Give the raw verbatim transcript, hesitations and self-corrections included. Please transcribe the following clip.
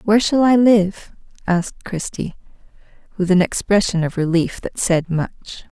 "Where shall I live?" asked Christie, with an expression of relief that said much.